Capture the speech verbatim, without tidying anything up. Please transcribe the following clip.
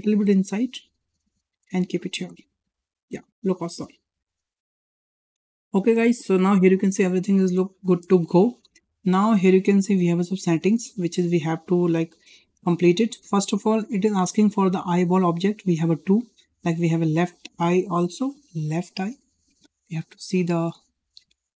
a little bit inside and keep it here. Yeah, low cost oil. Okay guys, so now here you can see everything is look good to go. Now here you can see we have some settings which is we have to like complete it. First of all, it is asking for the eyeball object. We have a two, like we have a left eye also, left eye. We have to see the